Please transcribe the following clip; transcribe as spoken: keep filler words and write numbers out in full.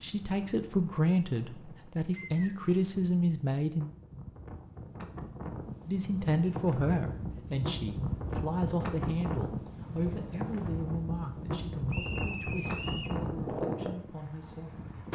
She takes it for granted that if any criticism is made it is intended for her, and she flies off the handle over every little remark that she can possibly twist into a reflection upon herself.